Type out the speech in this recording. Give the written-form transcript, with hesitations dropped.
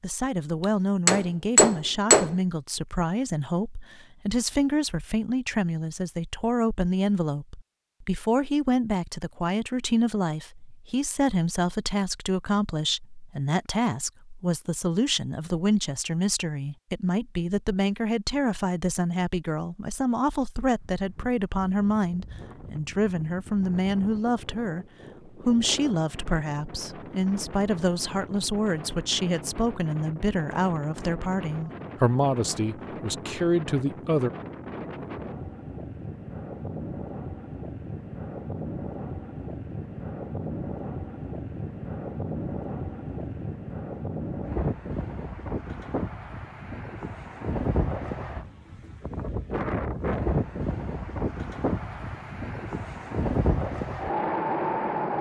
The sight of the well-known writing gave him a shock of mingled surprise and hope, and his fingers were faintly tremulous as they tore open the envelope. Before he went back to the quiet routine of life, he set himself a task to accomplish, and that task was the solution of the Winchester mystery. It might be that the banker had terrified this unhappy girl by some awful threat that had preyed upon her mind, and driven her from the man who loved her, whom she loved perhaps, in spite of those heartless words which she had spoken in the bitter hour of their parting. Her modesty was carried to the other.